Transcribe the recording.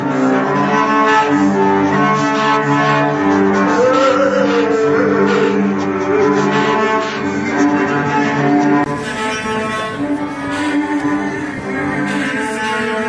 (no speech)